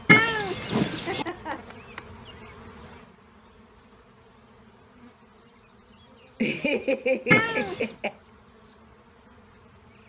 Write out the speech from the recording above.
(no speech)